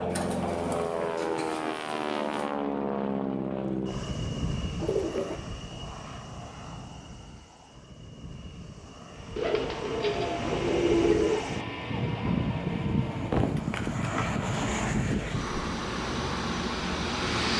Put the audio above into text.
(no speech)